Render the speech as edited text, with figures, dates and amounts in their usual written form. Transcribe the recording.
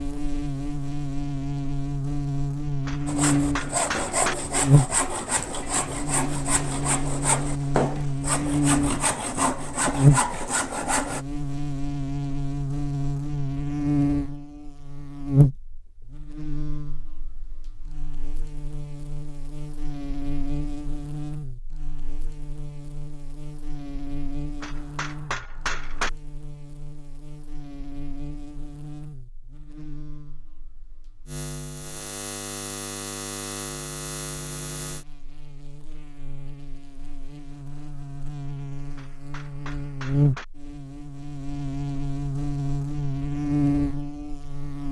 (no speech)